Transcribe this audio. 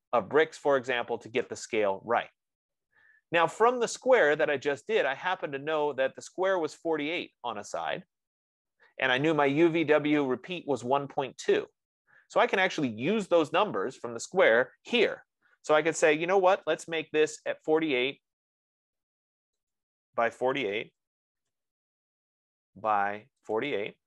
of bricks, for example, to get the scale right. Now, from the square that I just did, I happen to know that the square was 48 on a side, and I knew my UVW repeat was 1.2. So I can actually use those numbers from the square here. So I could say, you know what, let's make this at 48 by 48 by 48.